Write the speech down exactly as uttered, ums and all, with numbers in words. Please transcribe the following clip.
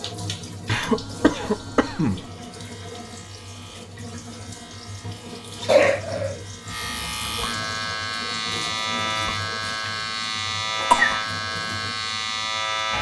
(no speech)